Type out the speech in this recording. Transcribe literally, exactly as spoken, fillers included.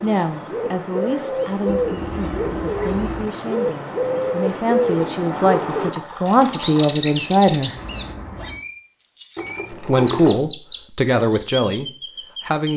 Now, as the least atom of conceit is a thing to be ashamed of, you may fancy what she was like with such a quantity of it inside her. When cool, together with jelly, having